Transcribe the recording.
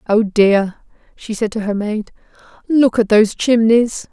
"Oh dear," she said to her maid, "look at those chimneys.